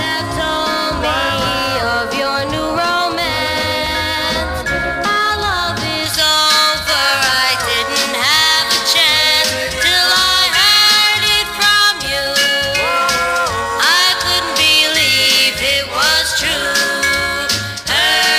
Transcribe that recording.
(no speech)